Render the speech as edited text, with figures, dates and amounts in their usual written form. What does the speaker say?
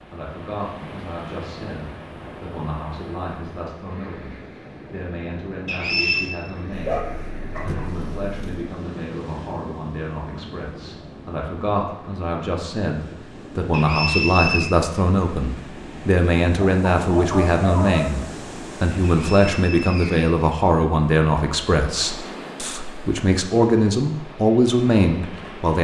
But I forgot what I've just said, that when the house of life is thus promoted, there may enter in that which he hath no name, and whom the flesh may become the maker of a horror one dare not express. And I forgot, as I have just said, that when the house of life is thus thrown open, there may enter in that for which we have no name, and human flesh may become the veil of a horror one dare not express, which makes organism always remain